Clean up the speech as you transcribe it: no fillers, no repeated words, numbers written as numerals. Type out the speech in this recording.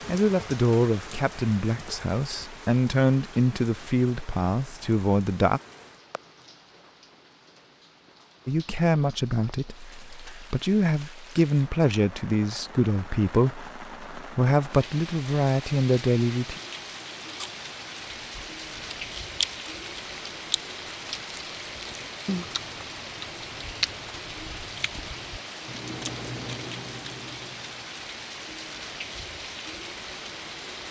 As we left the door of Captain Black's house, and turned into the field path to avoid the dark, "You care much about it, but you have given pleasure to these good old people, who have but little variety in their daily routine.